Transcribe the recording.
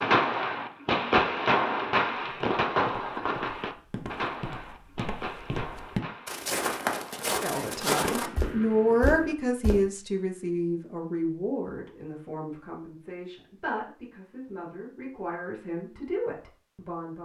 Nor because he is to receive a reward in the form of compensation, but because his mother requires him to do it. Bon bon.